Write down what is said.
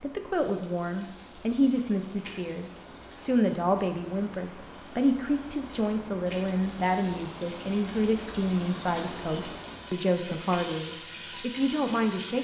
But the quilt was warm, and he dismissed his fears. Soon the doll baby whimpered, but he creaked his joints a little, and that amused it, and he heard it cooing inside his coat. Joe said heartily, "If you don't mind a shaking